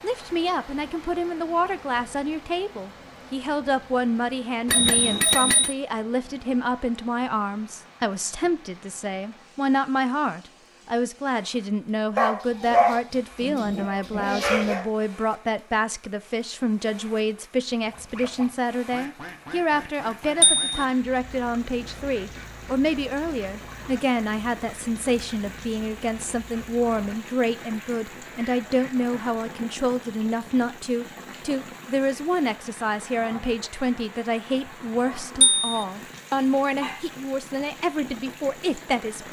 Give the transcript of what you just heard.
Lift me up and I can put him in the water glass on your table. He held up one muddy hand to me, and promptly I lifted him up into my arms. I was tempted to say, "Why not my heart?" I was glad she didn't know how good that heart did feel under my blouse when the boy brought that basket of fish from Judge Wade's fishing expedition Saturday. Hereafter, I'll get up at the time directed on page 3, or maybe earlier. Again, I had that sensation of being against something warm and great and good, and I don't know how I controlled it enough not to... There is one exercise here on page 20 that I hate worst of all. On more and a heap worse than I ever did before, if that is